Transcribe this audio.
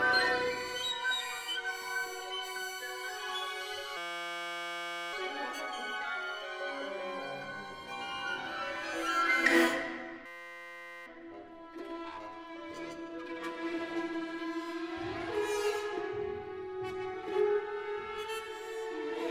(no speech)